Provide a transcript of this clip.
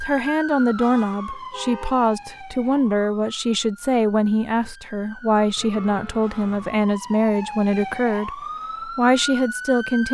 her hand on the doorknob, she paused to wonder what she should say when he asked her why she had not told him of Anna's marriage when it occurred, why she had still continued